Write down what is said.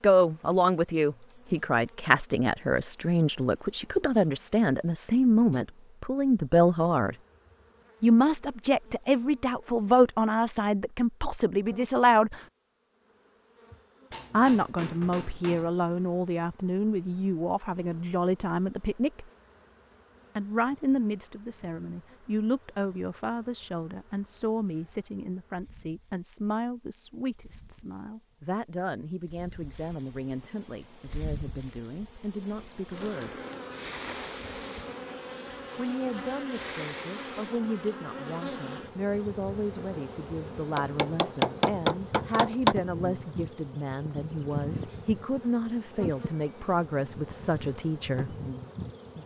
Go along with you!" he cried, casting at her a strange look which she could not understand, and at the same moment pulling the bell hard. "You must object to every doubtful vote on our side that can possibly be disallowed. I'm not going to mope here alone all the afternoon, with you off having a jolly time at the picnic." And right in the midst of the ceremony you looked over your father's shoulder and saw me sitting in the front seat, and smiled the sweetest smile. That done, he began to examine the ring intently, as Mary had been doing, and did not speak a word. When he had done with Joseph, or when he did not want him, Mary was always ready to give the latter a lesson, and, had he been a less gifted man than he was, he could not have failed to make progress with such a teacher.